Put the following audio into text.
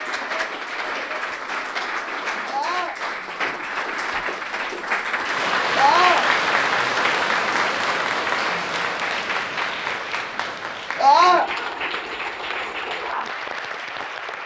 (no speech)